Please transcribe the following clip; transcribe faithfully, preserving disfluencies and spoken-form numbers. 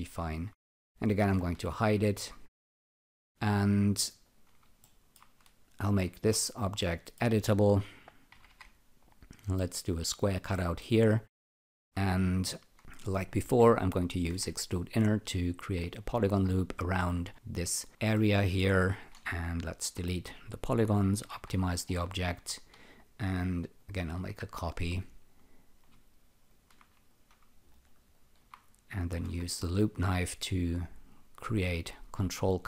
be fine. And again, I'm going to hide it, and I'll make this object editable. Let's do a square cutout here, and like before, I'm going to use extrude inner to create a polygon loop around this area here. And let's delete the polygons, optimize the object, and again, I'll make a copy and then use the loop knife to create control